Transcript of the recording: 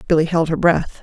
Billy held her breath.